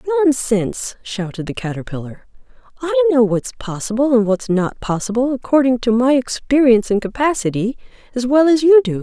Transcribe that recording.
"Nonsense!" shouted the caterpillar. "I know what's possible and what's not possible according to my experience and capacity as well as you do."